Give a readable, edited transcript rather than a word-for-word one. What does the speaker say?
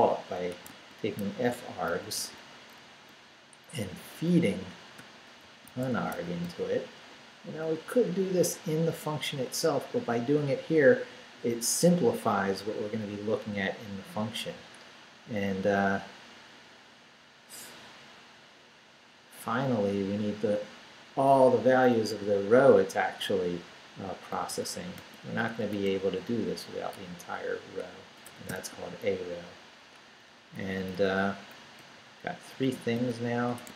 by taking f args and feeding an arg into it. Now we could do this in the function itself, but by doing it here, it simplifies what we're going to be looking at in the function. And finally, we need all the values of the row it's actually processing. We're not going to be able to do this without the entire row, and that's called a row. And got 3 things now.